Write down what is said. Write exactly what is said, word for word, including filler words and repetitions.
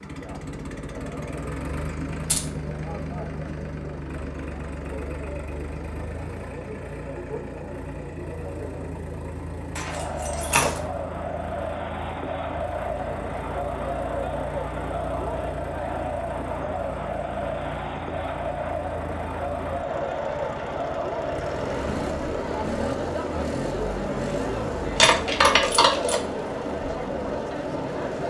(no speech)